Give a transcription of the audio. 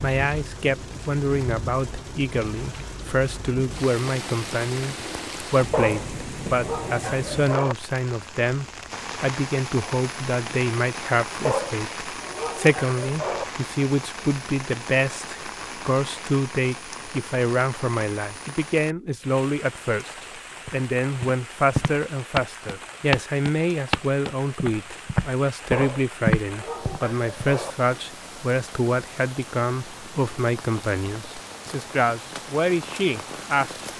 My eyes kept wandering about eagerly, first to look where my companions were placed, but as I saw no sign of them, I began to hope that they might have escaped. Secondly, to see which would be the best course to take if I ran for my life. It began slowly at first, and then went faster and faster. Yes, I may as well own to it. I was terribly frightened, but my first thoughts were as to what had become of my companions. Mrs. Grouse, where is she? Asked